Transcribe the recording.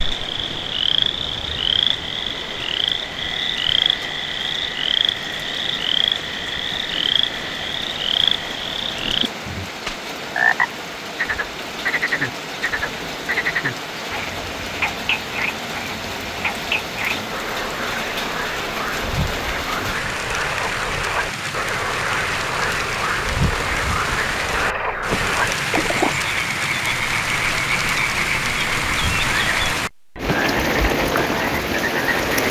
(no speech)